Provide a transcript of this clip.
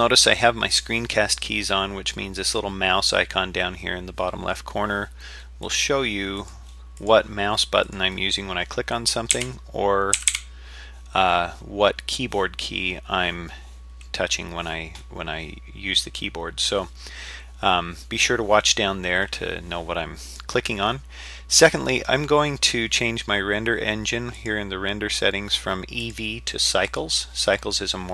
Notice I have my screencast keys on, which means this little mouse icon down here in the bottom left corner will show you what mouse button I'm using when I click on something, or what keyboard key I'm touching when I use the keyboard. So be sure to watch down there to know what I'm clicking on. Secondly, I'm going to change my render engine here in the render settings from Eevee to Cycles. Cycles is a more